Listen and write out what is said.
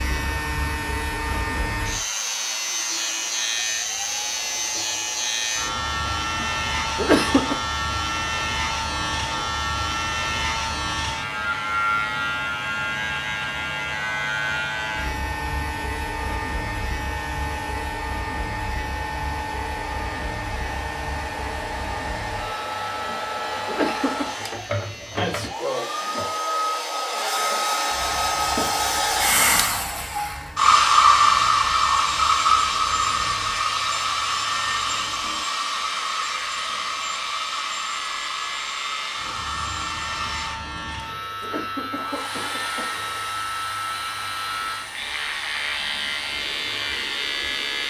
(no speech)